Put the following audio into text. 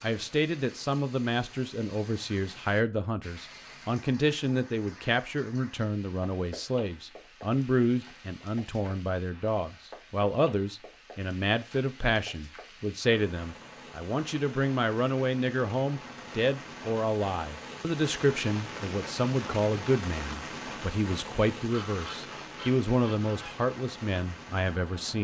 I have stated that some of the masters and overseers hired the hunters on condition that they would capture and return the runaway slaves, unbruised and untorn by their dogs, while others, in a mad fit of passion, would say to them, "I want you to bring my runaway nigger home, dead or alive." The description of what some would call a good man, but he was quite the reverse. He was one of the most heartless men I have ever seen.